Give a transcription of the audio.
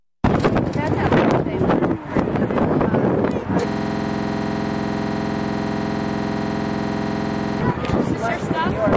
(no speech)